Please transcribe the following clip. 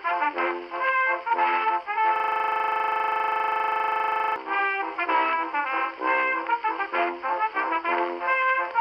(no speech)